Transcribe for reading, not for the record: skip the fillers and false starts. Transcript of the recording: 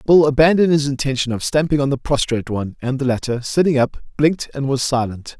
Bill abandoned his intention of stamping on the prostrate one, and the latter, sitting up, blinked and was silent.